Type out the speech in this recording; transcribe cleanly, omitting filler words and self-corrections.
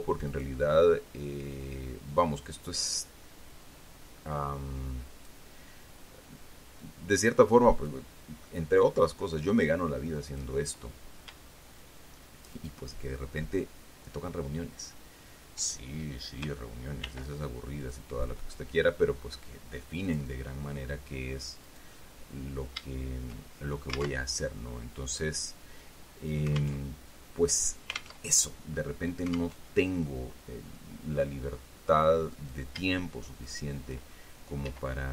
porque en realidad, vamos, que esto es, de cierta forma, pues, entre otras cosas, yo me gano la vida haciendo esto. Y pues que de repente me tocan reuniones. Sí, reuniones, de esas aburridas y toda lo que usted quiera, pero pues que definen de gran manera qué es lo que voy a hacer, ¿no? Entonces, pues eso, de repente no tengo la libertad de tiempo suficiente como para